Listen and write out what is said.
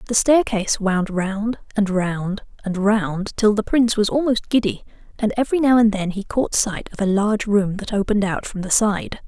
The staircase wound round and round and round till the prince was almost giddy, and every now and then he caught sight of a large room that opened out from the side.